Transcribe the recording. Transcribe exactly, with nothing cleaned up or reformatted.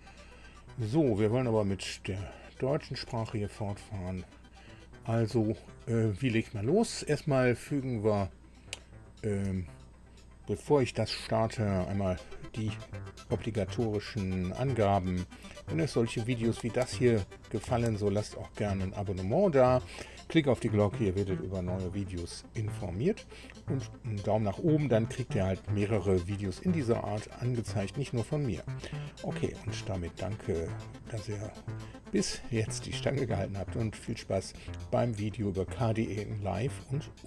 So, wir wollen aber mit der deutschen Sprache hier fortfahren. Also, äh, wie legt man los? Erstmal fügen wir, ähm, bevor ich das starte, einmal die obligatorischen Angaben. Wenn euch solche Videos wie das hier gefallen, so lasst auch gerne ein Abonnement da. Klickt auf die Glocke, ihr werdet über neue Videos informiert. Und einen Daumen nach oben, dann kriegt ihr halt mehrere Videos in dieser Art angezeigt, nicht nur von mir. Okay, und damit danke, dass ihr bis jetzt die Stange gehalten habt und viel Spaß beim Video über K D E in Live und